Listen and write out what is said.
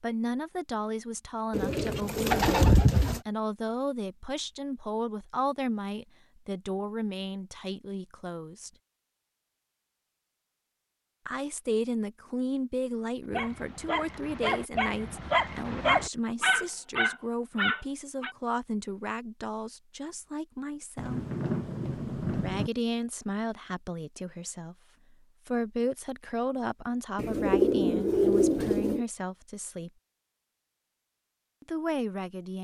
but none of the dollies was tall enough to open the door, and although they pushed and pulled with all their might, the door remained tightly closed. I stayed in the clean, big light room for 2 or 3 days and nights and watched my sisters grow from pieces of cloth into rag dolls just like myself. Raggedy Ann smiled happily to herself, for Boots had curled up on top of Raggedy Ann and was purring herself to sleep. The way, Raggedy